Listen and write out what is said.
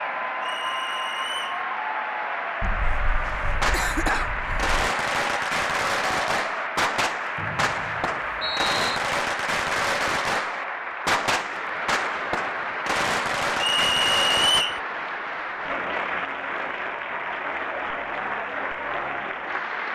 (no speech)